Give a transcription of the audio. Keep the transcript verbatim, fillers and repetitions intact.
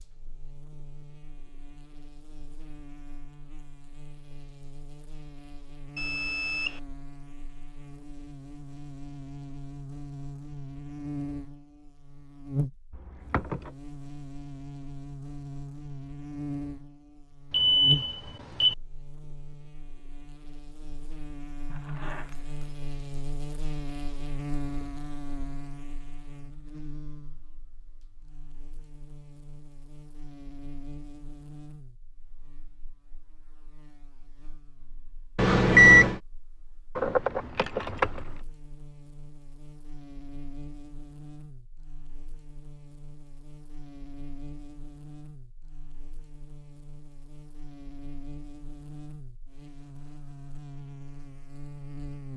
(no speech)